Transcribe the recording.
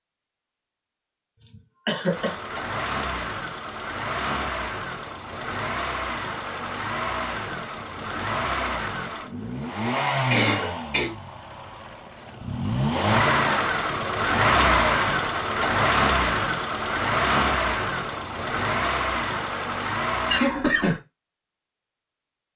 (no speech)